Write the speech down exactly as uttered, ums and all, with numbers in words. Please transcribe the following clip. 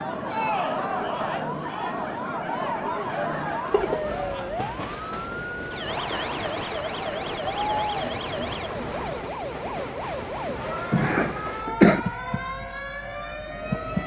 (no speech)